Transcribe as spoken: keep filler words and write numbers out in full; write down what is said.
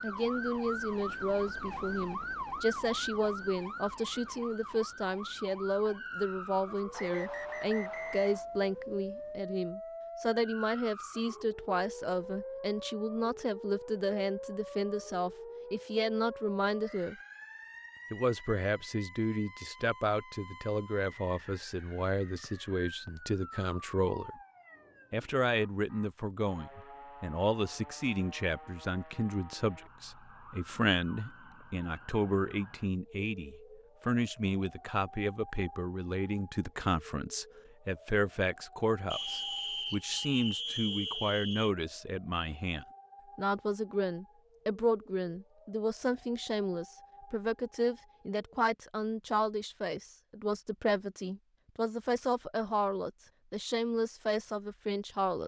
Again Dunya's image rose before him, just as she was when, after shooting the first time, she had lowered the revolver in terror and gazed blankly at him, so that he might have seized her twice over, and she would not have lifted her hand to defend herself if he had not reminded her. It was perhaps his duty to step out to the telegraph office and wire the situation to the comptroller. After I had written the foregoing and all the succeeding chapters on kindred subjects, a friend, in October eighteen eighty, furnished me with a copy of a paper relating to the conference at Fairfax Courthouse, which seems to require notice at my hand. Now it was a grin, a broad grin. There was something shameless, provocative in that quite unchildish face. It was depravity. It was the face of a harlot, the shameless face of a French harlot.